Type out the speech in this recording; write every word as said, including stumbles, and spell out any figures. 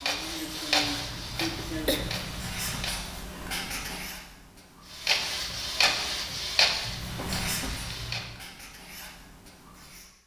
(no speech)